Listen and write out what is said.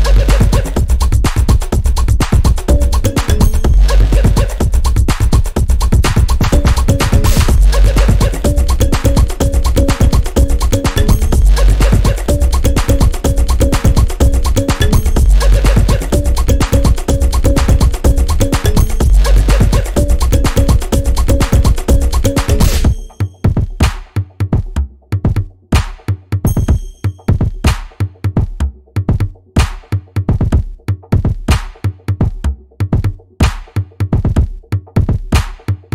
(no speech)